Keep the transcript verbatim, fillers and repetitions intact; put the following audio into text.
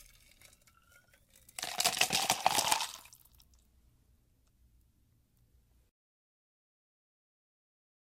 (no speech)